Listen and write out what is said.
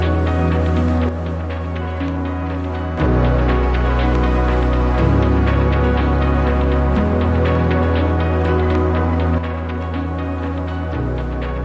(no speech)